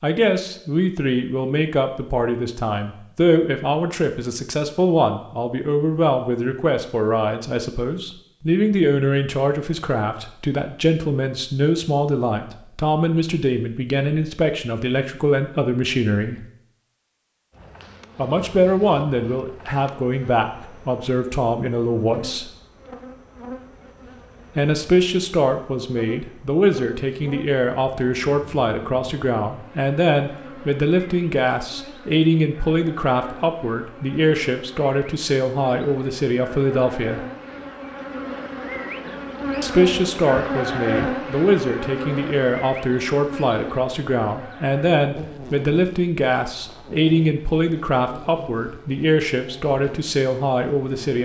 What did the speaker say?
I guess we three will make up the party this time. Though if our trip is a successful one, I'll be overwhelmed with requests for rides, I suppose." Leaving the owner in charge of his craft, to that gentleman's no small delight, Tom and Mr. Damon began an inspection of the electrical and other machinery. "A much better one than we'll have going back," observed Tom in a low voice. An auspicious start was made, the WHIZZER taking the air after a short flight across the ground, and then, with the lifting gas aiding in pulling the craft upward, the airship started to sail high over the city of Philadelphia. Auspicious start was made, the WHIZZER taking the air after a short flight across the ground, and then, with the lifting gas aiding in pulling the craft upward, the airship started to sail high over the city